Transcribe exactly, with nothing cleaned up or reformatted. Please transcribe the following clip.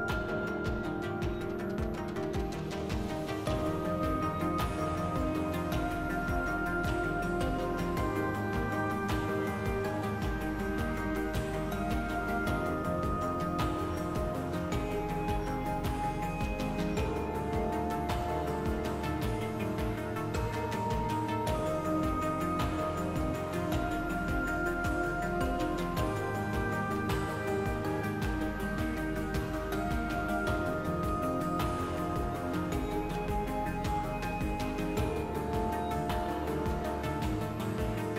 (no speech)